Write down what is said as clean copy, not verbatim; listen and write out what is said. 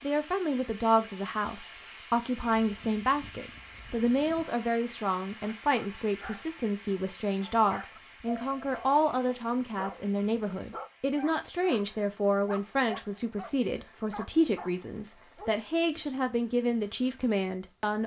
They are friendly with the dogs of the house, occupying the same basket, but the males are very strong and fight with great persistency with strange dogs, and conquer all other tomcats in their neighborhood. It is not strange, therefore, when French was superseded, for strategic reasons, that Haig should have been given the chief command, son